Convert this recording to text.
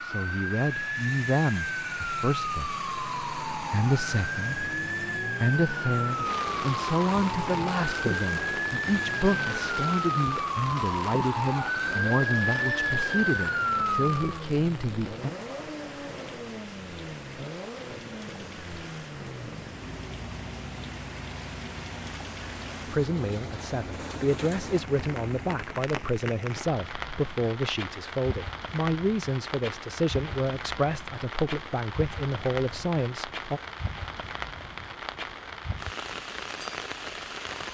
So he read them the first book, and the second, and the third, and so on to the last of them, and each book astounded him and delighted him more than that which preceded it, till he came to the end. Prison meal at 7. The address is written on the back by the prisoner himself before the sheet is folded. My reasons for this decision were expressed at a public banquet in the Hall of Science